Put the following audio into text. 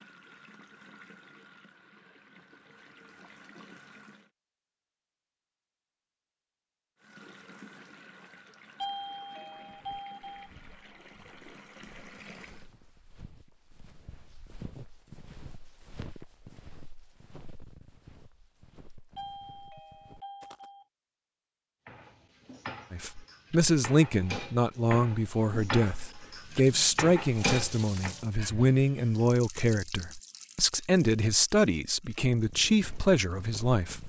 Mrs. Lincoln, not long before her death, gave striking testimony of his winning and loyal character. Ended his studies became the chief pleasure of his life.